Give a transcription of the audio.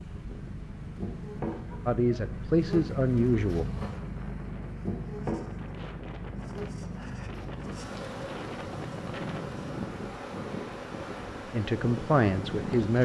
Bodies at places unusual. Into compliance with his measures.